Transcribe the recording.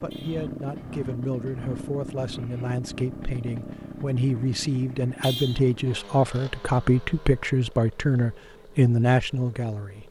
But he had not given Mildred her fourth lesson in landscape painting when he received an advantageous offer to copy 2 pictures by Turner in the National Gallery.